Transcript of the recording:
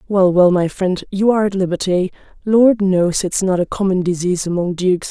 Well, my friend, you are at liberty. Lord knows it's not a common disease among dukes.